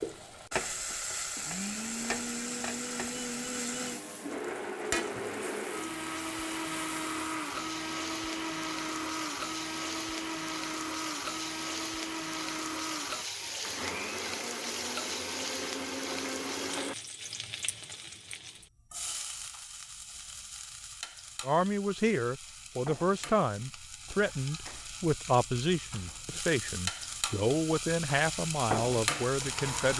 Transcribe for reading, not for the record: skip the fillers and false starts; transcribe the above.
The army was here, for the first time, threatened with opposition. The station, though within half a mile of where the Confederate